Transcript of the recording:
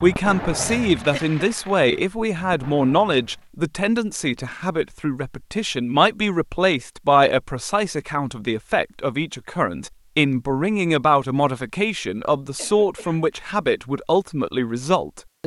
We can perceive that in this way, if we had more knowledge, the tendency to habit through repetition might be replaced by a precise account of the effect of each occurrence in bringing about a modification of the sort from which habit would ultimately result.